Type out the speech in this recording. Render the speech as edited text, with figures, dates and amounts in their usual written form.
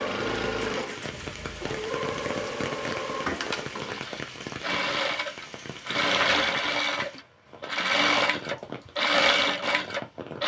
(no speech)